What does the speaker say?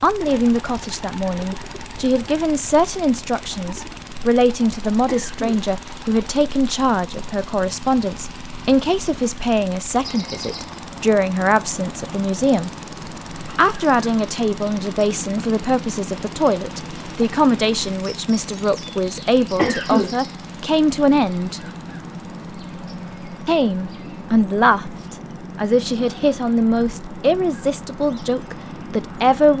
On leaving the cottage that morning, she had given certain instructions relating to the modest stranger who had taken charge of her correspondence in case of his paying a second visit during her absence at the museum. After adding a table and a basin for the purposes of the toilet, the accommodation which Mr. Rook was able to offer came to an end. Came and laughed as if she had hit on the most irresistible joke that ever